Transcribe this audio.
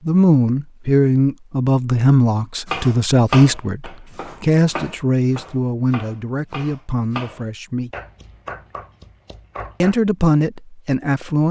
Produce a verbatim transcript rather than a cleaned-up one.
The moon, peering above the hemlocks to the southeastward, cast its rays through a window directly upon the fresh meat. Entered upon it an affluent